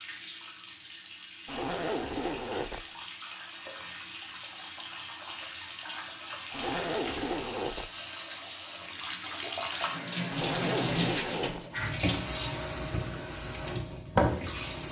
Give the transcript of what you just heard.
(no speech)